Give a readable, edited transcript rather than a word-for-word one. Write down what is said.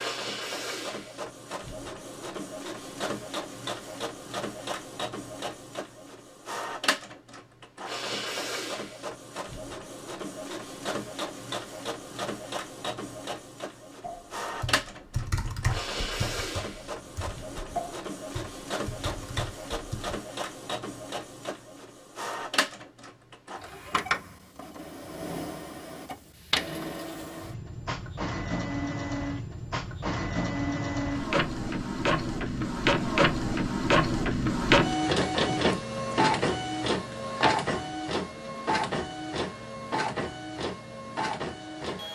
(no speech)